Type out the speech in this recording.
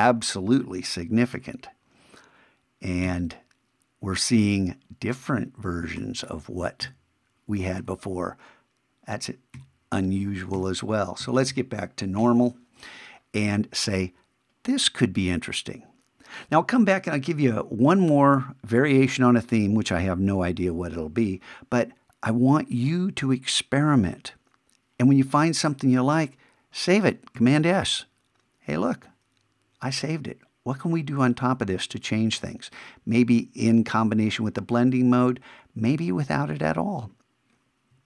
absolutely significant. And we're seeing different versions of what we had before. That's unusual as well. So let's get back to normal and say, this could be interesting. Now I'll come back and I'll give you one more variation on a theme, which I have no idea what it'll be, but I want you to experiment. And when you find something you like, save it, Command S. Hey, look, I saved it. What can we do on top of this to change things? Maybe in combination with the blending mode, maybe without it at all.